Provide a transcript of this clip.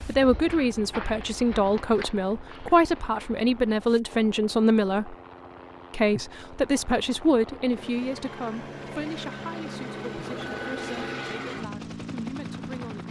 But there were good reasons for purchasing Dorlcote Mill, quite apart from any benevolent vengeance on the miller. Case that this purchase would, in a few years to come, furnish a highly suitable position for a servant.